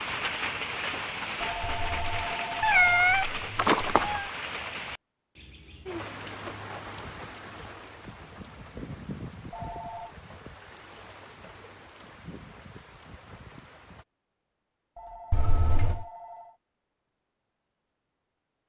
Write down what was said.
(no speech)